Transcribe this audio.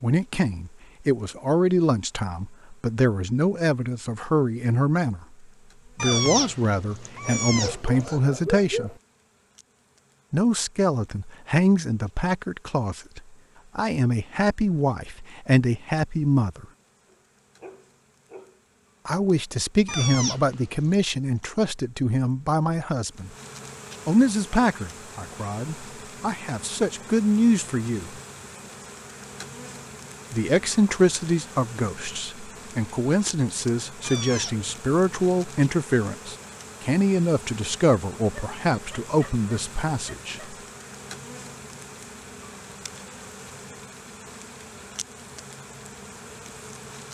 When it came, it was already lunchtime, but there was no evidence of hurry in her manner. There was, rather, an almost painful hesitation. No skeleton hangs in the Packard closet. I am a happy wife and a happy mother. I wish to speak to him about the commission entrusted to him by my husband. "Oh, Mrs. Packard," I cried, "I have such good news for you." The eccentricities of ghosts and coincidences suggesting spiritual interference, canny enough to discover or perhaps to open this passage.